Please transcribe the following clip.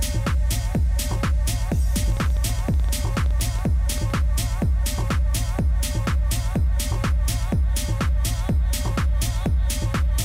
(no speech)